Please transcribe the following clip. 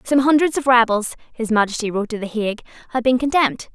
Some hundreds of rebels, His Majesty wrote to The Hague, had been condemned